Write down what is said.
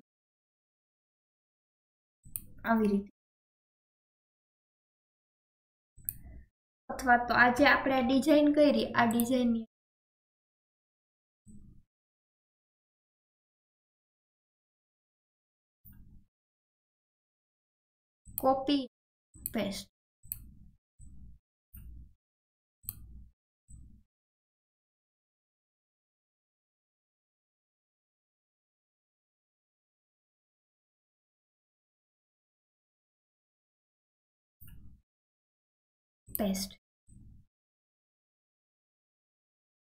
આવી રીતે અથવા તો આજે આપણે આ ડિઝાઇન કરી આ ડિઝાઇનની કોપી પેસ્ટ પેસ્ટ